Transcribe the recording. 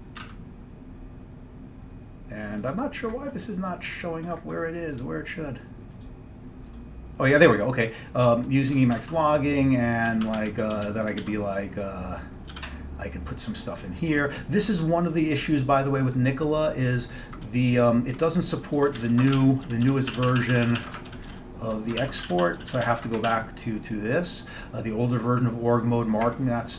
And I'm not sure why this is not showing up where it is, where it should. Oh yeah, there we go. Okay, using Emacs logging, and like then I could be like, I could put some stuff in here. This is one of the issues, by the way, with Nicola, is the it doesn't support the newest version of the export, so I have to go back to this. The older version of org mode marking that